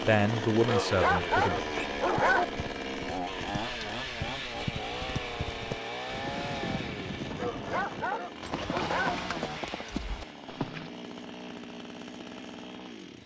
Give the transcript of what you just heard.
Then the woman servant with a